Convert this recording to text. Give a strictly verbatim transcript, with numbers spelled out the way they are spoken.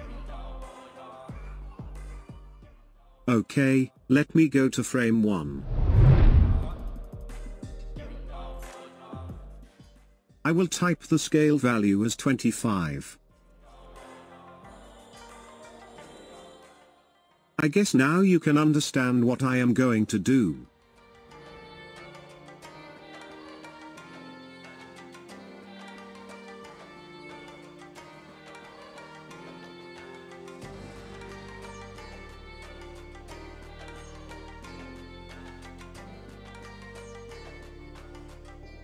Okay, let me go to frame one. I will type the scale value as twenty-five. I guess now you can understand what I am going to do.